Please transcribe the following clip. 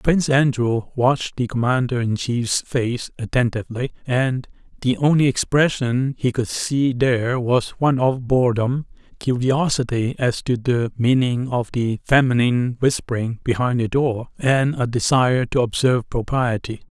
Prince Andrew watched the commander-in-chief's face attentively, and the only expression he could see there was one of boredom, curiosity as to the meaning of the feminine whispering behind the door, and a desire to observe propriety.